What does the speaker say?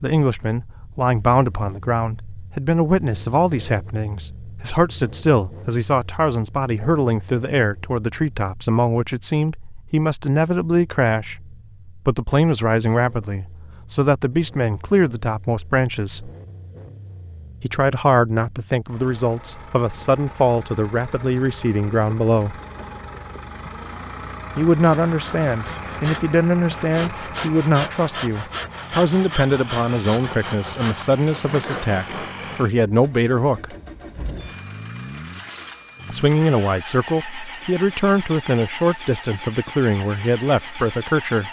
The Englishman, lying bound upon the ground, had been a witness of all these happenings. His heart stood still as he saw Tarzan's body hurtling through the air toward the treetops among which it seemed he must inevitably crash. But the plane was rising rapidly, so that the beast man cleared the topmost branches. He tried hard not to think of the results of a sudden fall to the rapidly receding ground below. You would not understand, and if he didn't understand, he would not trust you. Tarzan depended upon his own quickness and the suddenness of his attack, for he had no bait or hook. Swinging in a wide circle, he had returned to within a short distance of the clearing where he had left Bertha Kircher.